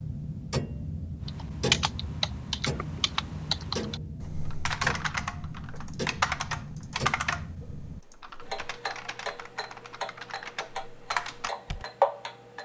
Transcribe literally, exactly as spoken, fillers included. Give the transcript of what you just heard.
(no speech)